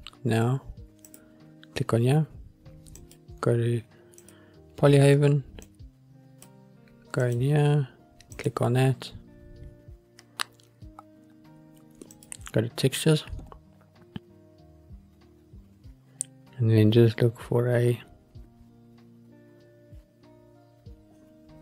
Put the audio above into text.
No. Click on here. Go to Polyhaven. Go in here. Click on that. Go to textures. And then just look for a